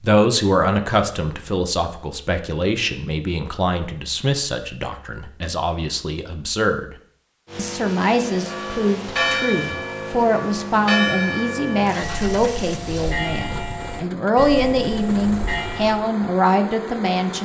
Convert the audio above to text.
Those who are unaccustomed to philosophical speculation may be inclined to dismiss such a doctrine as obviously absurd. His surmises proved true, for it was found an easy matter to locate the old man, and early in the evening Hallen arrived at the mansion